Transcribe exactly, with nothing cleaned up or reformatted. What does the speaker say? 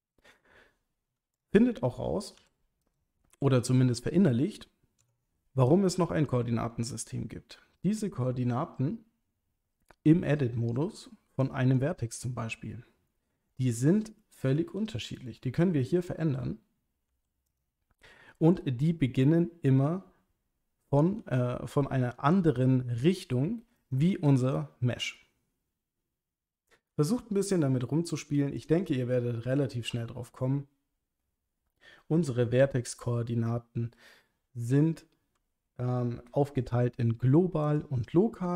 Findet auch raus, oder zumindest verinnerlicht, warum es noch ein Koordinatensystem gibt. Diese Koordinaten im Edit-Modus von einem Vertex zum Beispiel, die sind völlig unterschiedlich. Die können wir hier verändern und die beginnen immer von, äh, von einer anderen Richtung wie unser Mesh. Versucht ein bisschen damit rumzuspielen. Ich denke, ihr werdet relativ schnell drauf kommen. Unsere Vertex-Koordinaten sind ähm, aufgeteilt in global und lokal.